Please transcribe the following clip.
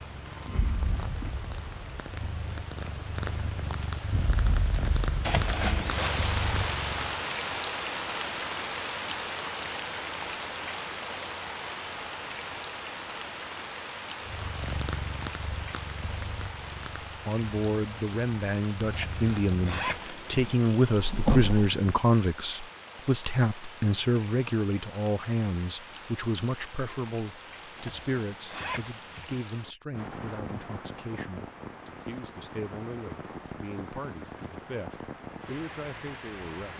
On board the Rembang Dutch Indiaman, taking with us the prisoners and convicts, was tapped and served regularly to all hands, which was much preferable to spirits, as it gave them strength without intoxication. It's accused the stable Lily, being parties to the theft, in which I think they were right.